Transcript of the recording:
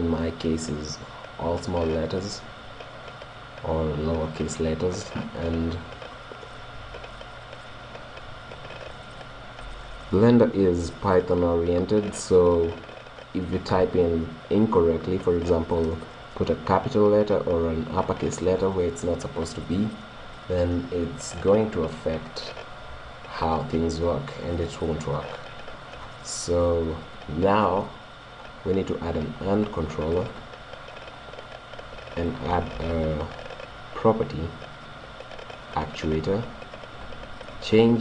In my case is all small letters or lowercase letters, and Blender is Python oriented, so if you type in incorrectly, for example put a capital letter or an uppercase letter where it's not supposed to be, then it's going to affect how things work and it won't work. So now we need to add an AND controller and add a property actuator, change